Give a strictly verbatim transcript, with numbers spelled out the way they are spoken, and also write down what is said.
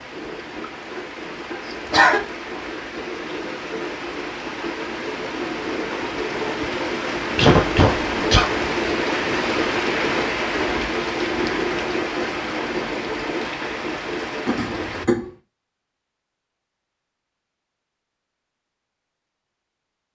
(no speech)